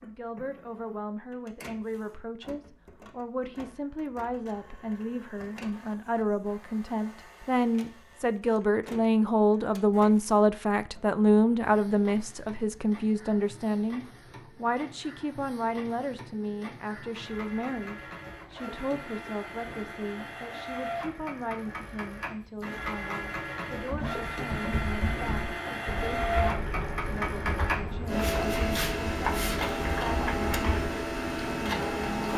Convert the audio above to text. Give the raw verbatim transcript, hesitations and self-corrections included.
Would Gilbert overwhelm her with angry reproaches, or would he simply rise up and leave her in unutterable contempt? Then, said Gilbert, laying hold of the one solid fact that loomed out of the mist of his confused understanding, why did she keep on writing letters to me after she was married? She told herself recklessly that she would keep on writing to him until he found out. The door she turned and looked back as the big black never left her chin.